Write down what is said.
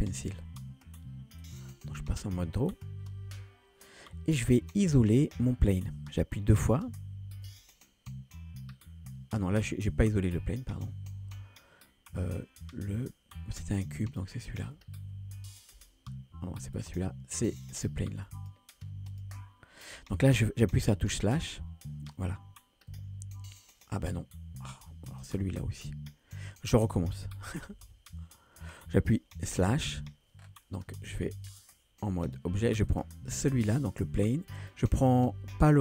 pencil. Donc je passe en mode draw et je vais isoler mon plane. J'appuie 2 fois. Ah non, là j'ai pas isolé le plane, pardon. C'était un cube, donc c'est celui-là. Non, c'est pas celui-là, c'est ce plane là. Donc là j'appuie sur la touche slash. Voilà. Ah bah non. Celui-là aussi. Je recommence. J'appuie slash. Donc je vais en mode objet. Je prends celui-là, donc le plane. Je prends pas le